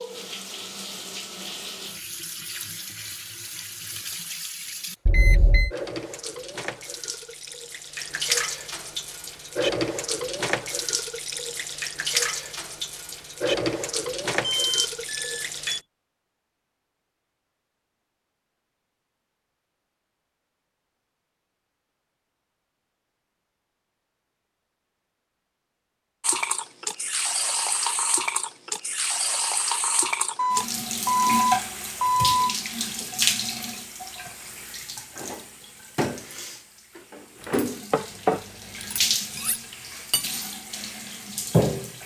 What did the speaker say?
(no speech)